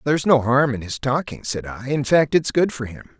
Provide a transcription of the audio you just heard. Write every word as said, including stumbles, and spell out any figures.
"There's no harm in his talking," said I. "In fact, it's good for him."